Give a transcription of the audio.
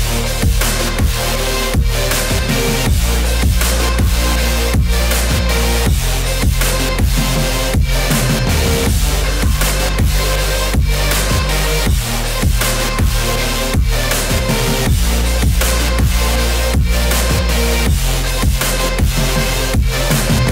(no speech)